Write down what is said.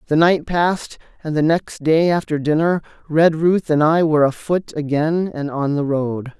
The night passed, and the next day after dinner, Red Ruth and I were afoot again and on the road.